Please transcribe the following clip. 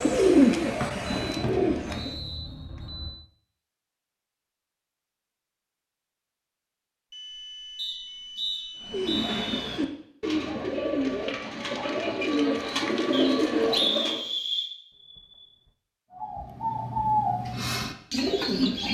(no speech)